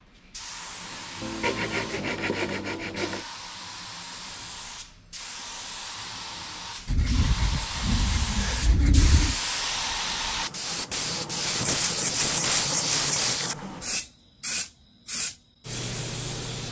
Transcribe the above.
(no speech)